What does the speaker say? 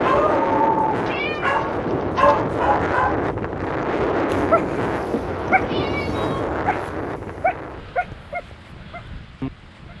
(no speech)